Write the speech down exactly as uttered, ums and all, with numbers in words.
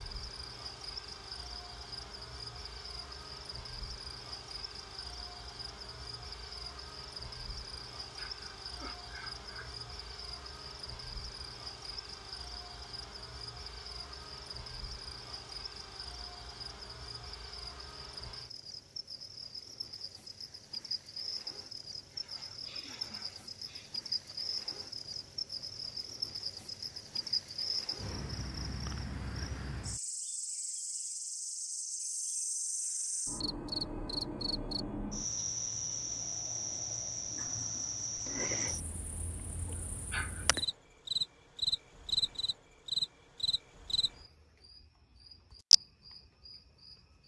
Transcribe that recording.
(no speech)